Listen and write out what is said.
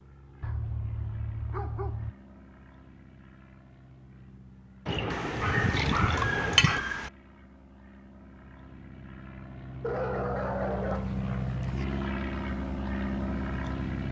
(no speech)